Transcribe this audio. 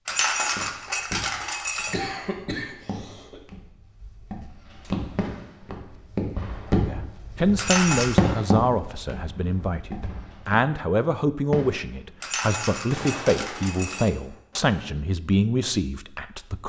Ken Stein knows the Hussar officer has been invited, and, however hoping or wishing it, has but little faith he will fail, sanction his being received at the court.